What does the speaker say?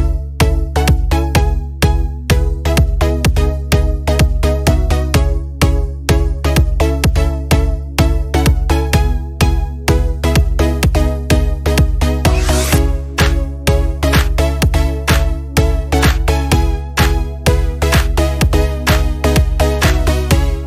(no speech)